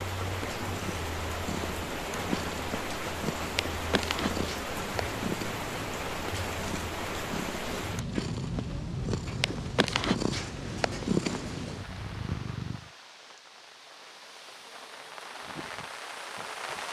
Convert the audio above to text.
(no speech)